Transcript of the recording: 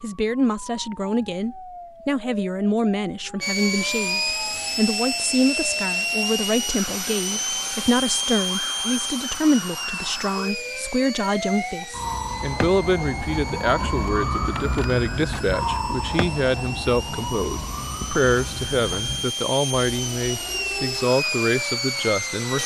His beard and mustache had grown again, now heavier and more mannish from having been shaved, and the white seam of the scar over the right temple gave, if not a stern, at least a determined look to the strong, square-jawed young face. And Bilibin repeated the actual words of the diplomatic dispatch, which he had himself composed. Prayers to heaven that the Almighty may exalt the race of the just and merciful.